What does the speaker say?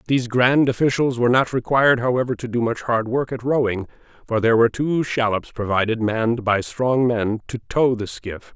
These grand officials were not required, however, to do much hard work at rowing, for there were 2 shallops provided, manned by strong men, to tow the skiff.